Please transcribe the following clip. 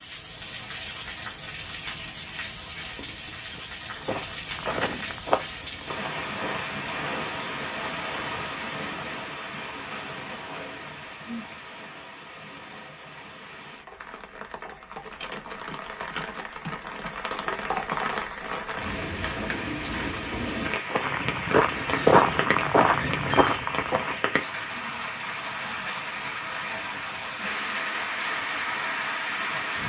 (no speech)